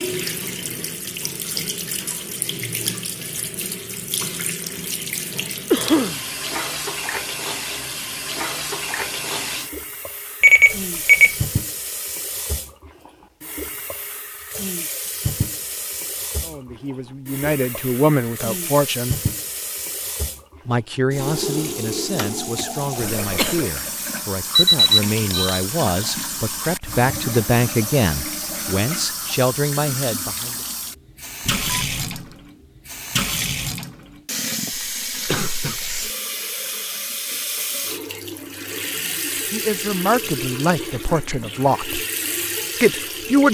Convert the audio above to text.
He was united to a woman without fortune. My curiosity, in a sense, was stronger than my fear, for I could not remain where I was, but crept back to the bank again, whence, sheltering my head behind He is remarkably like the portrait of Lot.